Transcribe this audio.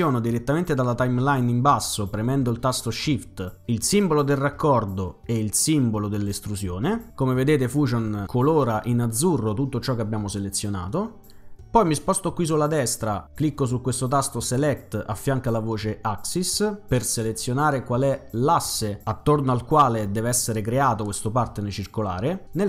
direttamente dalla timeline in basso premendo il tasto Shift, il simbolo del raccordo e il simbolo dell'estrusione. Come vedete Fusion colora in azzurro tutto ciò che abbiamo selezionato. Poi mi sposto qui sulla destra, clicco su questo tasto Select a fianco alla voce Axis per selezionare qual è l'asse attorno al quale deve essere creato questo partner circolare. Nel